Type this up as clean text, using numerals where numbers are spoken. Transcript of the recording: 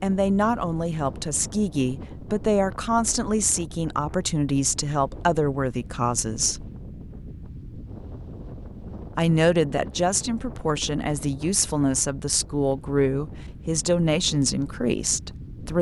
And they not only help Tuskegee, but they are constantly seeking opportunities to help other worthy causes. I noted that just in proportion as the usefulness of the school grew, his donations increased.